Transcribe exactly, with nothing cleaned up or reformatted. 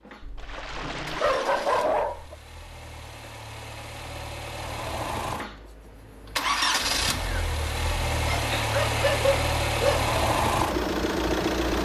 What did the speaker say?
(no speech)